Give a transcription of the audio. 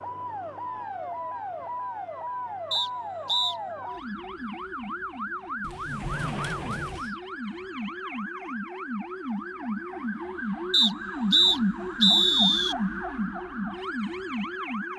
(no speech)